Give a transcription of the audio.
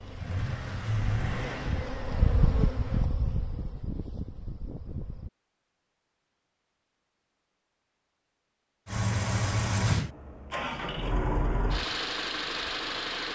(no speech)